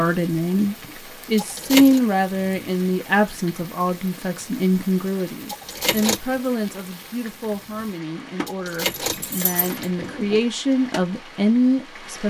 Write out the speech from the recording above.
gardening is seen rather in the absence of all defects and incongruities, in the prevalence of a beautiful harmony and order, than in the creation of any special